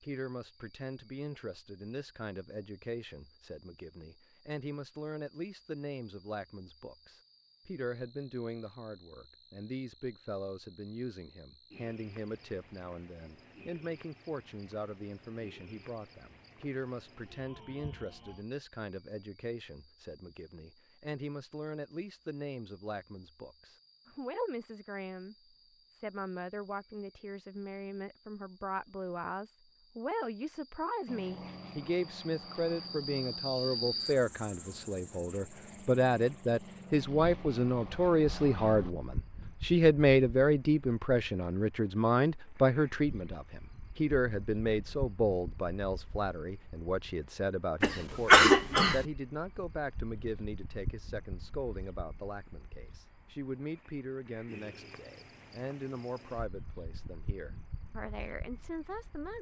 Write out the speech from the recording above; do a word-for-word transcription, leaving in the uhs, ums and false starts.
Peter must pretend to be interested in this kind of education, said McGivney, and he must learn at least the names of Lackman's books. Peter had been doing the hard work, and these big fellows had been using him, handing him a tip now and then, and making fortunes out of the information he brought them. Peter must pretend to be interested in this kind of education, said McGivney, and he must learn at least the names of Lackman's books. Well, Missus Graham, said my mother, wiping the tears of merriment from her bright blue eyes, well, you surprise me. He gave Smith credit for being a tolerable, fair kind of a slaveholder, but added that his wife was a notoriously hard woman. She had made a very deep impression on Richard's mind by her treatment of him. Peter had been made so bold by Nell's flattery and what she had said about his importance that he did not go back to McGivney to take his second scolding about the Lackman case. She would meet Peter again the next day, and in a more private place than here. Her there, and since that's the money,